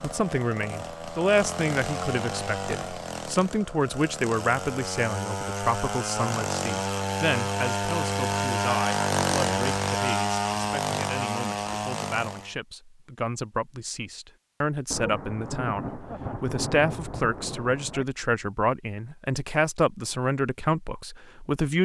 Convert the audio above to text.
But something remained, the last thing that he could have expected, something towards which they were rapidly sailing over the tropical sunlit sea. Then, as the telescope to his eye, the flood raked the haze, expecting at any moment to behold the battling ships, the guns abruptly ceased. Aaron had set up in the town, with a staff of clerks to register the treasure brought in and to cast up the surrendered account books, with a view